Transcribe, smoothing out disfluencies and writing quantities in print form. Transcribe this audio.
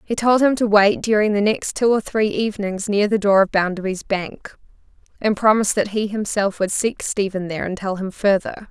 He told him to wait during the next 2 or 3 evenings near the door of Bounderby's bank, and promised that he himself would seek Stephen there and tell him further.